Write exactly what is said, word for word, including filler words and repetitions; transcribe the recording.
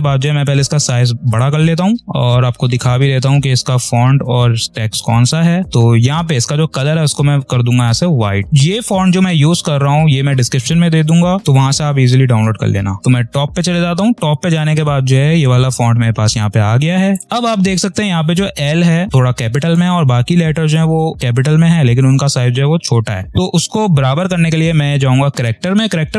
बात जो है मैं पहले इसका साइज बड़ा कर लेता हूँ और आपको दिखा भी देता हूँ कि इसका फॉन्ट और टेक्स्ट कौन सा है। तो यहाँ पे इसका जो कलर है उसको मैं कर दूंगा ऐसे व्हाइट। ये फॉन्ट जो मैं यूज कर रहा हूँ ये मैं डिस्क्रिप्शन में दे दूंगा, तो वहां से आप इजीली डाउनलोड कर लेना। तो मैं टॉप पे चले जाता हूँ। टॉप पे जाने के बाद जो है ये वाला फॉन्ट मेरे पास यहाँ पे आ गया है। अब आप देख सकते हैं यहाँ पे जो एल है थोड़ा कैपिटल में है और बाकी लेटर जो है वो कैपिटल में है, लेकिन उनका साइज जो है वो छोटा है। तो उसको बराबर करने के लिए मैं जाऊंगा करेक्टर में। करेक्टर